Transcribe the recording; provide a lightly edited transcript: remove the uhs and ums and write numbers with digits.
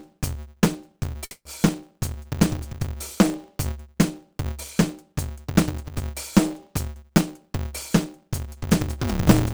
(no speech)